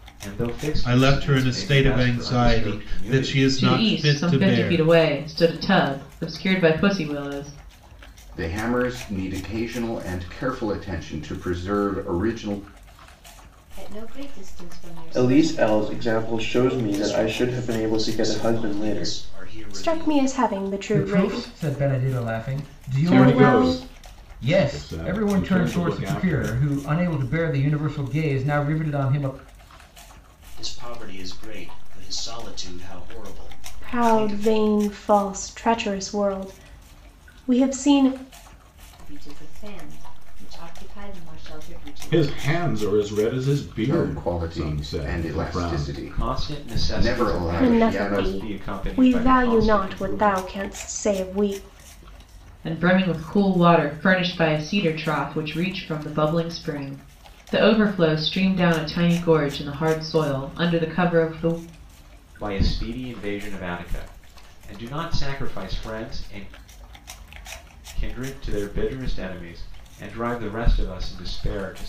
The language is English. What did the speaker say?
I left her in a state of anxiety that she is not fit to bear. Some 50 feet away stood a tub, obscured by pussy willows. The hammers need occasional and careful attention to preserve original... At no great distance from your Elise L's example shows me that I should have been able to get a husband later. Struck me as having the true ring. Said Benedetto, laughing. Do you want to go? Yes. Everyone turned towards the procurator, who, unable to bear the universal gaze, now riveted on him a... His poverty is great, but his solitude how horrible. Proud, vain, false, treacherous world. We have seen... His hands are as red as his beard. Quality and elasticity. Constant necessity. Never allowed. We value not what thou canst say of we. And brimming with cool water, furnished by a cedar trough which reached from the bubbling spring. The overflow streamed down a tiny gorge in the hard soil, under the cover of the... By a speedy invasion of Attica. And do not sacrifice friends and kindred to their bitterest enemies, and drive the rest of us in despair to